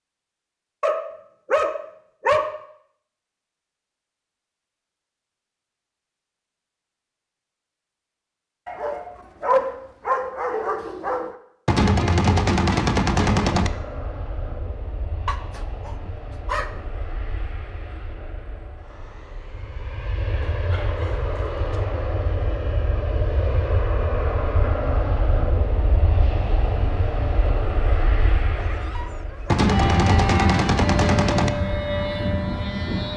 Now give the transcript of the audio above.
(no speech)